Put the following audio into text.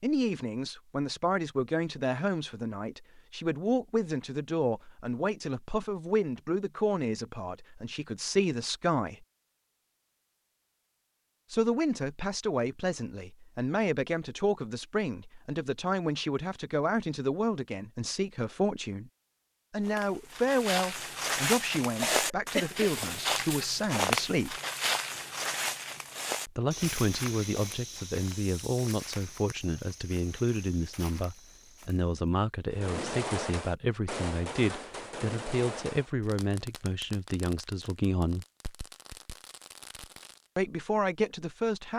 In the evenings, when the spiders were going to their homes for the night, she would walk with them to the door and wait till a puff of wind blew the corn ears apart and she could see the sky. So the winter passed away pleasantly, and Maya began to talk of the spring and of the time when she would have to go out into the world again and seek her fortune. And now, farewell, and off she went, back to the field mouse, who was sound asleep. The lucky 20 were the objects of envy of all not so fortunate as to be included in this number, and there was a marked air of secrecy about everything they did that appealed to every romantic notion of the youngsters looking on. Wait, before I get to the first house